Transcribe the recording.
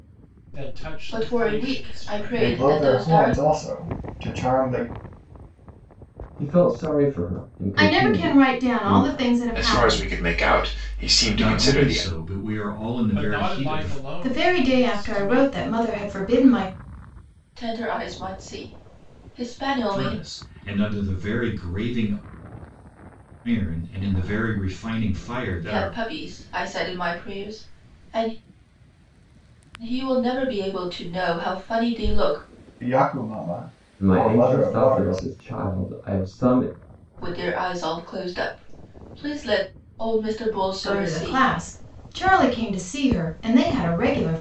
But for a week, I prayed that those dark... also, to charm the... He felt sorry for her. I never can write down all the things that have happened. As far as we could make out, he seemed to consider the... so, but we are all in the very heat of... The very day after I wrote that Mother had forbidden my... Tender eyes might see. His spaniel made... And under the very graving iron, and in the very refining fire that... Have puppies, I said in my prayers. And... he will never be able to know how funny they look. Yakumama. My anxious thought for this child, I have some... With their eyes all closed up. Please let old Mr. Bolsover see. Class. Charlie came to see her, and they had a regular